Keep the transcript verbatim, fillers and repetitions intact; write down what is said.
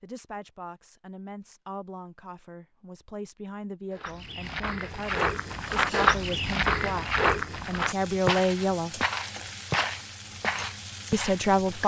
The dispatch box, an immense oblong coffer, was placed behind the vehicle and formed the carteret. This coffer was painted black, and the cabriolet yellow. The beast had travelled